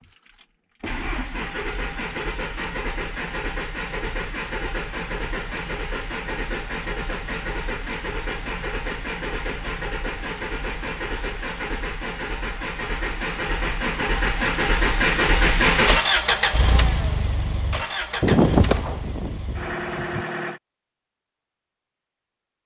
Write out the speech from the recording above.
(no speech)